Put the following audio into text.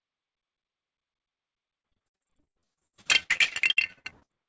(no speech)